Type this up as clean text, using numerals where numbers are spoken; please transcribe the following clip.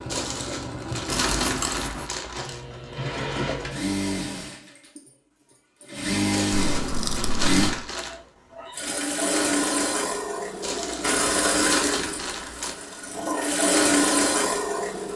(no speech)